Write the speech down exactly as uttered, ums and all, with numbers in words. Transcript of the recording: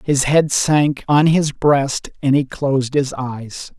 His head sank on his breast, and he closed his eyes.